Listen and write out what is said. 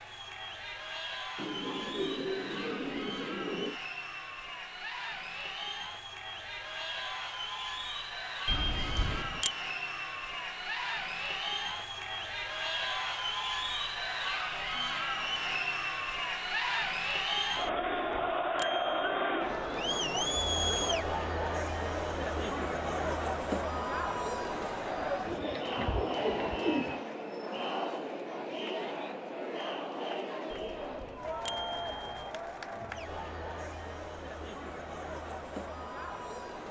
(no speech)